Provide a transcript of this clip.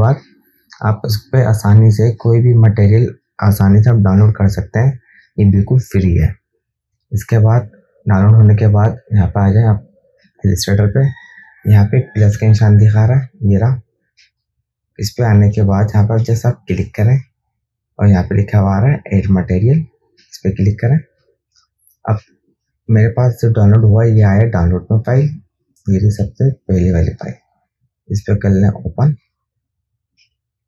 बाद आप उस पर आसानी से कोई भी मटेरियल आसानी से आप डाउनलोड कर सकते हैं। ये बिल्कुल फ्री है। इसके बाद डाउनलोड होने के बाद यहाँ पर आ जाएं आप इलस्ट्रेटर पे। यहाँ पे प्लस का निशान दिखा रहा है, ये रहा। इस पे आने के बाद यहाँ पर जैसे आप क्लिक करें और यहाँ पे लिखा हुआ आ रहा है ऐड मटेरियल, इस पर क्लिक करें। अब मेरे पास जो डाउनलोड हुआ ये आया डाउनलोड में फाइल, ये सबसे पहले वाली फाइल। इस पर कर लें ओपन।